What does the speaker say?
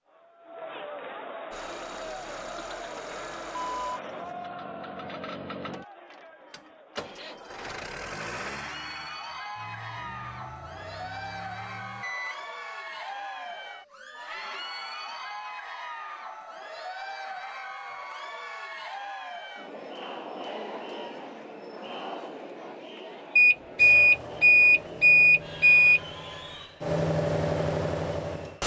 (no speech)